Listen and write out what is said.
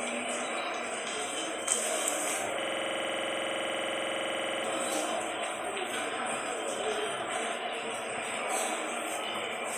(no speech)